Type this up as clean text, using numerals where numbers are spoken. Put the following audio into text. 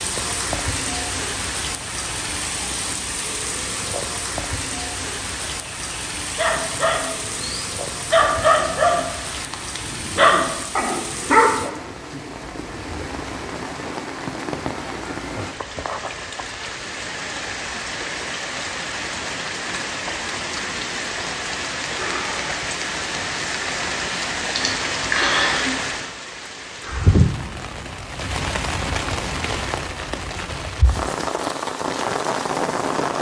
(no speech)